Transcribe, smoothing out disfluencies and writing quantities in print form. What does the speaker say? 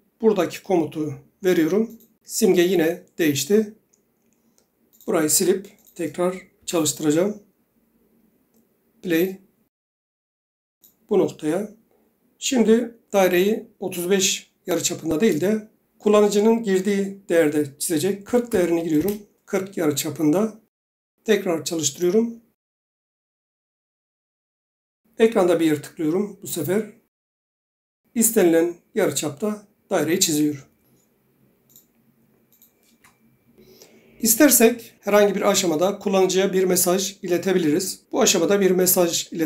Buradaki komutu veriyorum. Simge yine değişti. Burayı silip tekrar çalıştıracağım. Play. Bu noktaya. Şimdi daireyi 35 yarıçapında değil de kullanıcının girdiği değerde çizecek. 40 değerini giriyorum. 40 yarıçapında. Tekrar çalıştırıyorum. Ekranda bir yer tıklıyorum bu sefer. İstenilen yarıçapta daireyi çiziyor. İstersek herhangi bir aşamada kullanıcıya bir mesaj iletebiliriz. Bu aşamada bir mesaj